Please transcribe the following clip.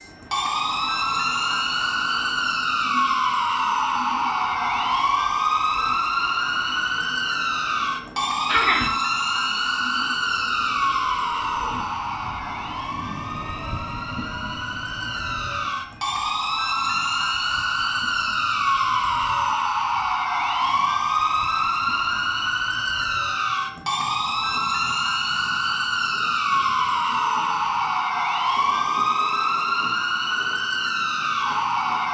(no speech)